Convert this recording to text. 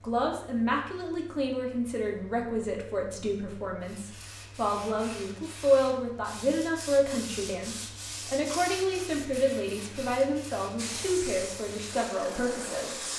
Gloves immaculately clean were considered requisite for its due performance, while gloves a little soiled were thought good enough for a country dance, and accordingly some prudent ladies provided themselves with 2 pairs for their several purposes.